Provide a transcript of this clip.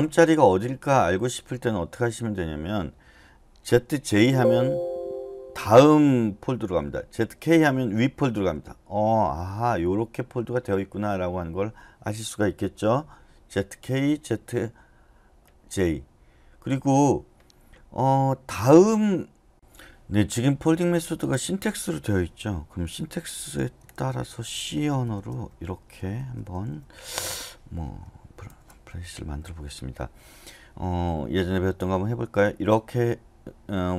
0자리가 어딜까 알고 싶을 때는 어떻게 하시면 되냐면 ZJ 하면 다음 폴더로 갑니다. ZK 하면 위 폴더로 갑니다. 아하, 요렇게 폴더가 되어 있구나 라고 하는 걸 아실 수가 있겠죠. ZK, ZJ. 그리고 다음 지금 폴딩 메소드가 신텍스로 되어 있죠. 그럼 신텍스에 따라서 C 언어로 이렇게 한번 브레이스를 만들어 보겠습니다. 예전에 배웠던 거 한번 해볼까요? 이렇게